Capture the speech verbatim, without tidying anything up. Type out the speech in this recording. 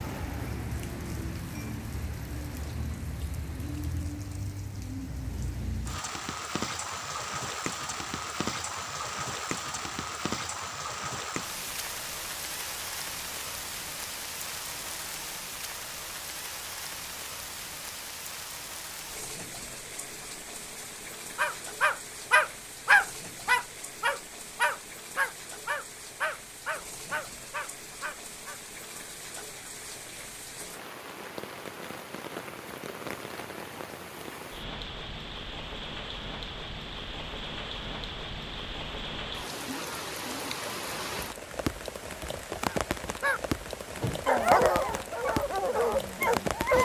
(no speech)